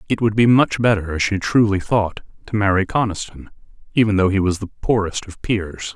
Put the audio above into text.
It would be much better, as she truly thought, to marry Coniston, even though he was the poorest of peers.